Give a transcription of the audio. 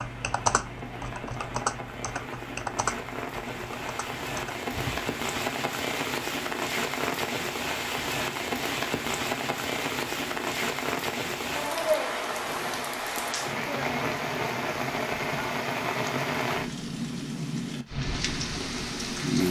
(no speech)